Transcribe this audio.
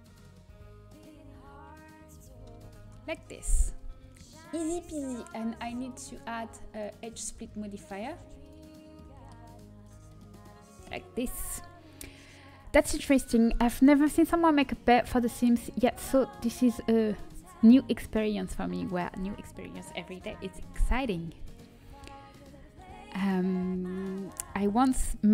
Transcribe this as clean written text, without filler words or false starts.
like this. Easy peasy, and I need to add a edge split modifier like this. That's interesting. I've never seen someone make a pair for The Sims yet, so this is a new experience for me. Well, new experience every day. It's exciting. I once